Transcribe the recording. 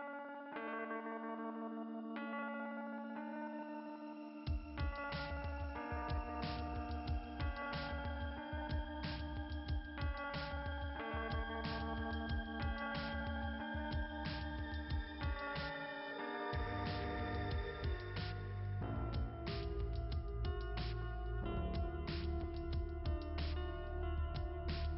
(no speech)